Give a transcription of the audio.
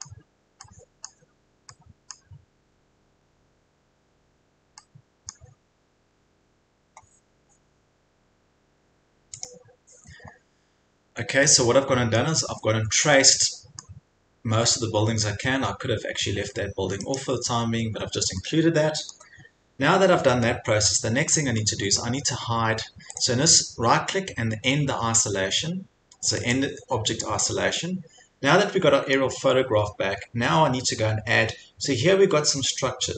Okay, so what I've gone and done is I've gone and traced most of the buildings I can. I could have actually left that building off for the time being, but I've just included that. Now that I've done that process, the next thing I need to do is I need to hide. So in this, right click and end the isolation. So end object isolation. Now that we've got our aerial photograph back, now I need to go and add. So here we've got some structures.